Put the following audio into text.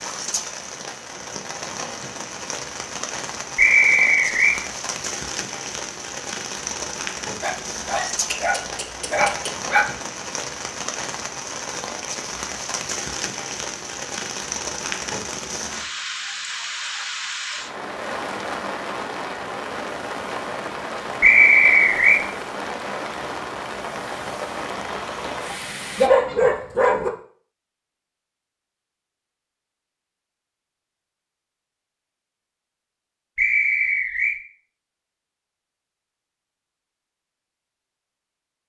(no speech)